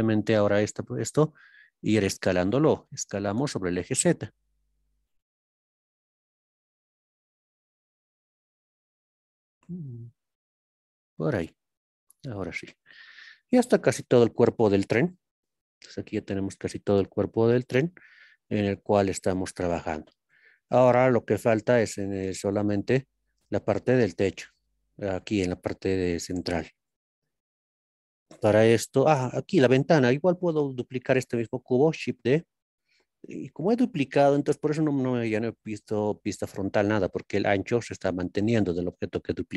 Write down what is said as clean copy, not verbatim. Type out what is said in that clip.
Simplemente ahora esto y ir escalándolo. Escalamos sobre el eje Z. Por ahí. Ahora sí. Ya está casi todo el cuerpo del tren. Entonces aquí ya tenemos casi todo el cuerpo del tren en el cual estamos trabajando. Ahora lo que falta es solamente la parte del techo. Aquí en la parte central. Para esto, aquí la ventana. Igual puedo duplicar este mismo cubo, Shift D. Y como he duplicado, entonces por eso ya no he visto vista frontal nada, porque el ancho se está manteniendo del objeto que dupliqué.